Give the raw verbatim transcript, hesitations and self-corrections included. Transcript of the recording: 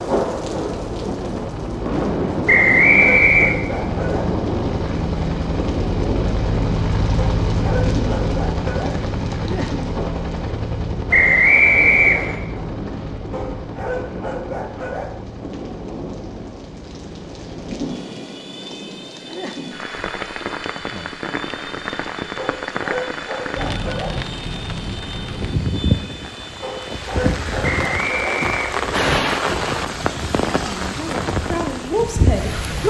Wolf's head.